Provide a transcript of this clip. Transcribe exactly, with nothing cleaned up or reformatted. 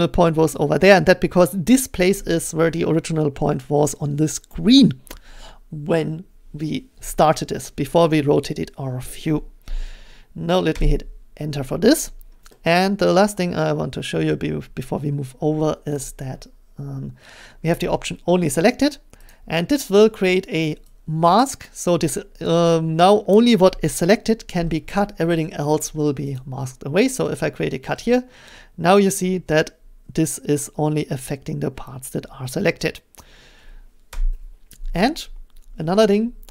point was over there, and that because this place is where the original point was on the screen when we started this, before we rotated our view. Now let me hit enter for this. And the last thing I want to show you before we move over is that um, we have the option only selected, and this will create a mask. So this um, now only what is selected can be cut, everything else will be masked away. So if I create a cut here, now you see that this is only affecting the parts that are selected. And another thing,